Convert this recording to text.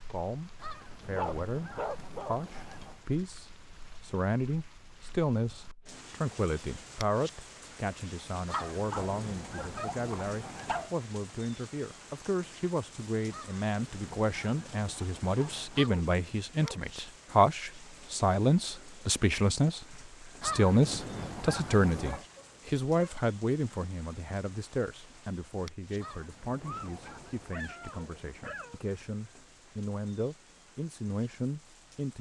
calm, fair weather, hush, peace, serenity, stillness, tranquility. Parrot, catching the sound of a word belonging to his vocabulary, was moved to interfere. Of course, he was too great a man to be questioned as to his motives, even by his intimates. Hush, silence, speechlessness, stillness, taciturnity. His wife had waiting for him at the head of the stairs, and before he gave her the parting kiss, he finished the conversation. Indication, innuendo, insinuation, intimation.